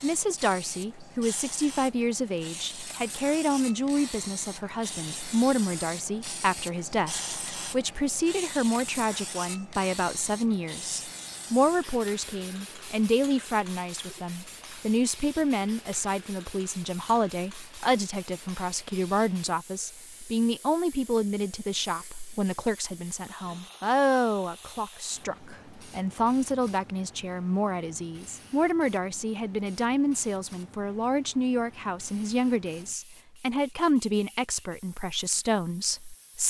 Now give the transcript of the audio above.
Mrs. Darcy, who was 65 years of age, had carried on the jewelry business of her husband, Mortimer Darcy, after his death, which preceded her more tragic one by about 7 years. More reporters came, and daily fraternized with them. The newspaper men, aside from the police and Jim Holliday, a detective from Prosecutor Barden's office, being the only people admitted to the shop when the clerks had been sent home. Oh, a clock struck, and Thong settled back in his chair more at his ease. Mortimer Darcy had been a diamond salesman for a large New York house in his younger days, and had come to be an expert in precious stones.